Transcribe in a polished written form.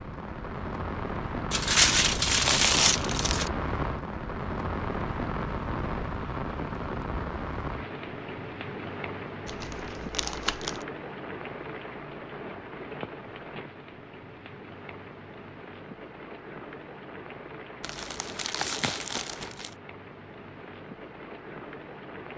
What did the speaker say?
(no speech)